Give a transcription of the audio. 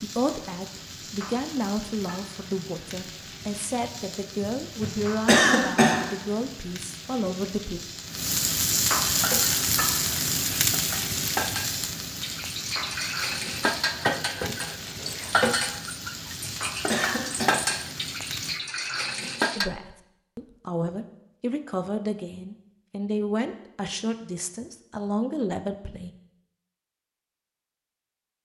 The old hag began now to long for the water, and said that the girl would be running around with the gold piece all over the pit. However, he recovered again, and they went a short distance along a level plain.